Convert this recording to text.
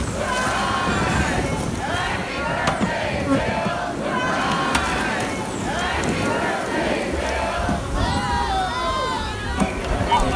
(no speech)